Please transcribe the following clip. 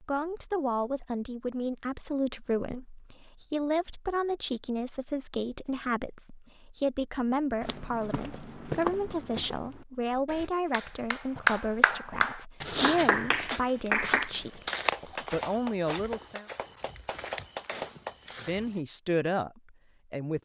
Going to the wall with Undie would mean absolute ruin. He lived but on the cheekiness of his gait and habits. He had become member of Parliament, government official, railway director, and club aristocrat, merely by dint of cheek. But only a little sound. Then he stood up, and with